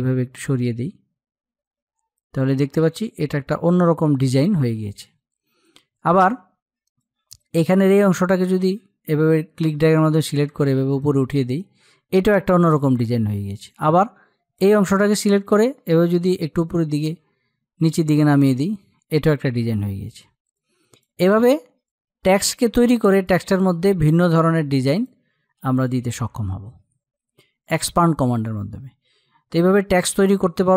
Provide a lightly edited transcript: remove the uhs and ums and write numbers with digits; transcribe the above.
এভাবে একটু সরিয়ে দেই, তাহলে দেখতে পাচ্ছি এটা একটা অন্যরকম ডিজাইন হয়ে গিয়েছে। আবার এখানের এই অংশটাকে যদি এভাবে ক্লিক ড্র্যাগের মধ্যে সিলেক্ট করে এভাবে উপরে উঠিয়ে দিই, এটাও একটা অন্যরকম ডিজাইন হয়ে গিয়েছে। আবার এই অংশটাকে সিলেক্ট করে এভাবে যদি একটু উপরের দিকে নিচের দিকে নামিয়ে দিই, এটাও একটা ডিজাইন হয়ে গিয়েছে। এভাবে টেক্সটকে তৈরি করে টেক্সটের মধ্যে ভিন্ন ধরনের ডিজাইন আমরা দিতে সক্ষম হব এক্সপান্ড কমান্ডের মাধ্যমে। তো এইভাবে টেক্সট তৈরি করতে পারবো।